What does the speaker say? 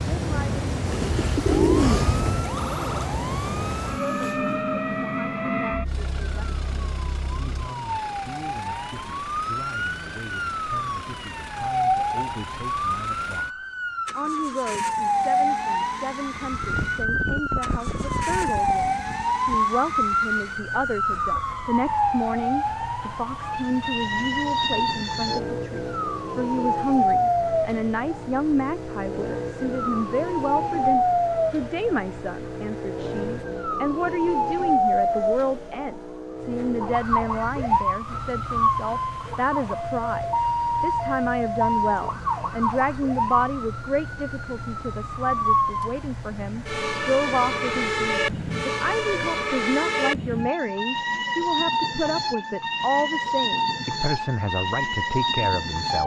On he rode to 7 countries, then came to the house of the third old man. He welcomed him as the others had done. The next morning, the fox came to his usual place in front of the tree, for he was hungry, and a nice young magpie would have suited him very well for dinner. "Good day, my son," answered she, "and what are you doing here at the world's end?" Seeing the dead man lying there, he said to himself, "That is a prize. This time I have done well." And dragging the body with great difficulty to the sled which was waiting for him, drove off with his grief. "If Eisenkopf does not like your marrying, he will have to put up with it all the same." A person has a right to take care of himself.